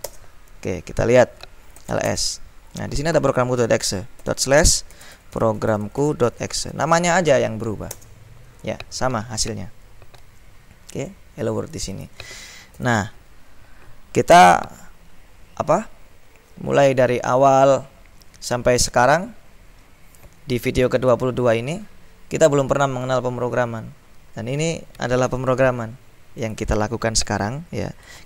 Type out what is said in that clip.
Oke, kita lihat ls. Nah, di sini ada programku.exe, /programku.exe. Namanya aja yang berubah. Ya, sama hasilnya. Oke, hello world di sini. Nah, kita mulai dari awal sampai sekarang di video ke-22 ini kita belum pernah mengenal pemrograman. Dan ini adalah pemrograman yang kita lakukan sekarang, ya.